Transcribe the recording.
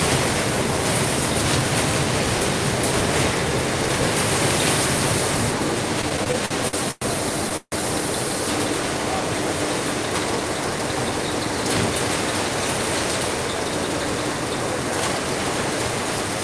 (no speech)